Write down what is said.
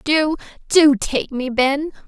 Do take me, Ben.